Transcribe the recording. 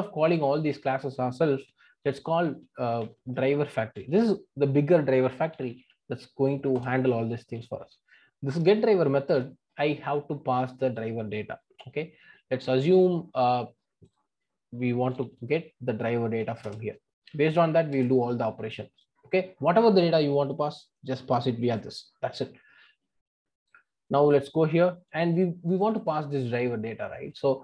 of calling all these classes ourselves, let's call driver factory. This is the bigger driver factory that's going to handle all these things for us. This get driver method, I have to pass the driver data. Okay, let's assume we want to get the driver data from here. Based on that, we'll do all the operations. Okay, whatever the data you want to pass, just pass it via this. That's it. Now let's go here, and we want to pass this driver data, right? So